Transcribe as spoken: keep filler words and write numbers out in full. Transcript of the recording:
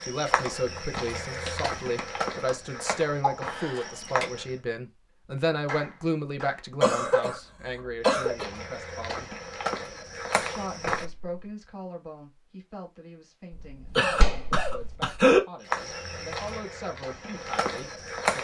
She left me so quickly, so softly, that I stood staring like a fool at the spot where she had been, and then I went gloomily back to Glenon's house, angry, ashamed, and crestfallen. Shot had just broken his collarbone. He felt that he was fainting, and went back to the cottage, and they followed several futilely,